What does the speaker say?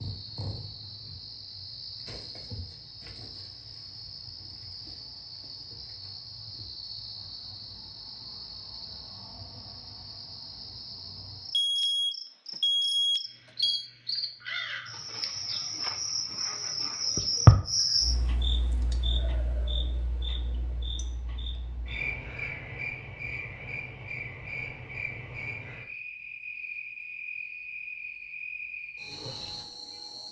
(no speech)